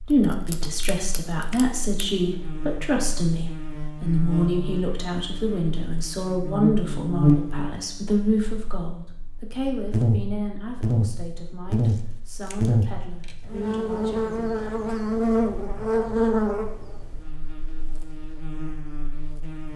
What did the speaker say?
"Do not be distressed about that," said she, "but trust in me." In the morning he looked out of the window and saw a wonderful marble palace with a roof of gold. The Caliph, being in an affable state of mind, summoned the peddler.